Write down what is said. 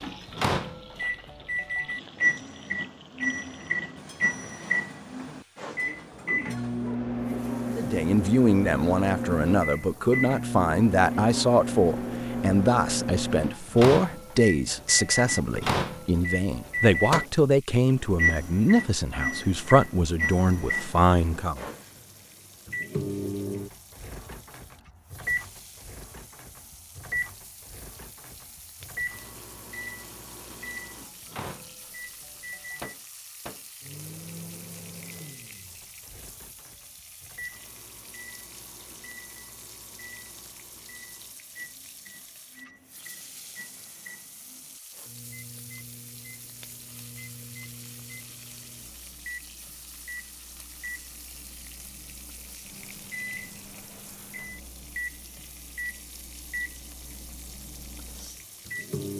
And viewing them one after another, but could not find that I sought for, and thus I spent 4 days successively in vain. They walked till they came to a magnificent house whose front was adorned with fine color.